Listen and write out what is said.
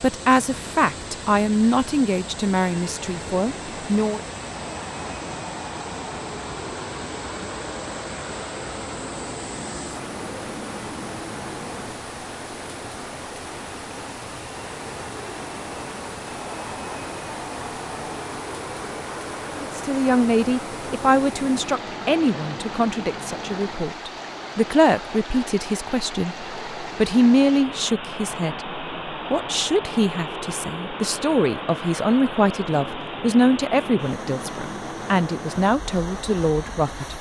But as a fact, I am not engaged to marry Miss Trefoil, nor... Still, young lady, if I were to instruct anyone to contradict such a report. The clerk repeated his question, but he merely shook his head. What should he have to say? The story of his unrequited love was known to everyone at Dillsborough, and it was now told to Lord Rufford.